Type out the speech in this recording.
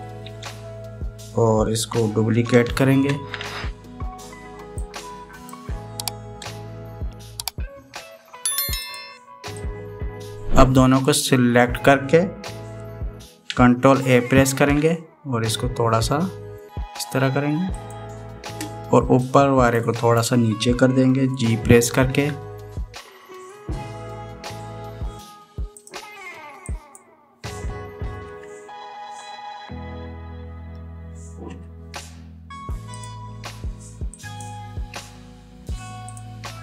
और इसको डुप्लीकेट करेंगे। अब दोनों को सिलेक्ट करके Ctrl A प्रेस करेंगे और इसको थोड़ा सा इस तरह करेंगे और ऊपर वाले को थोड़ा सा नीचे कर देंगे G प्रेस करके।